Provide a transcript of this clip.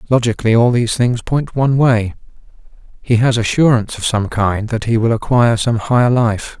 Logically, all these things point one way. He has assurance of some kind that he will acquire some higher life,